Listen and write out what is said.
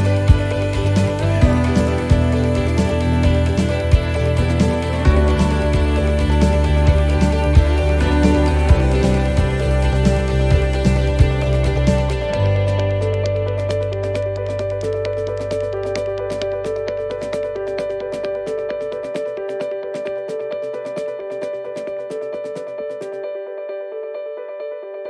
(no speech)